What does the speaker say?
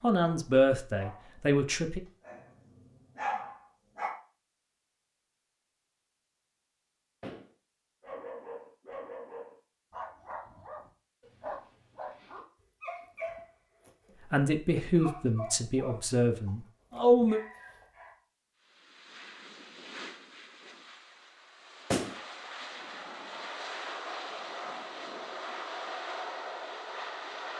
On Anne's birthday, they were tripping. And it behooved them to be observant. Oh,